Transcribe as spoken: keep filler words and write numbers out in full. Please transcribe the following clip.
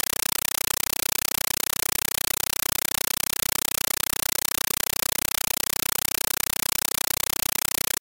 (no speech)